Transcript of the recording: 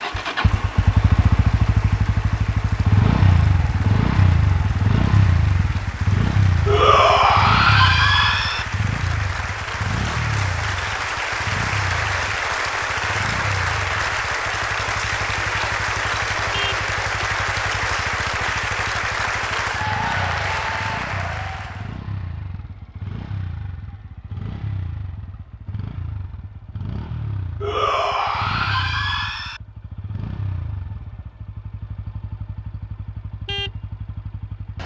(no speech)